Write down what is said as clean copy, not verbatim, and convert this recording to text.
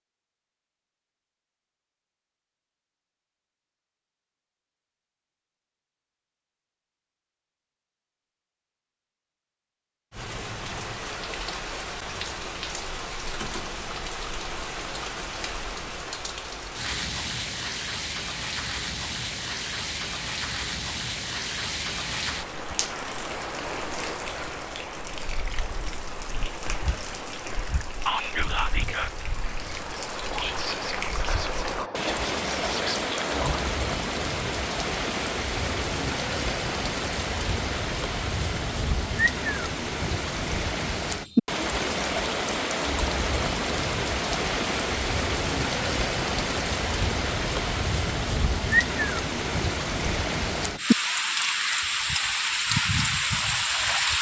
Angelica.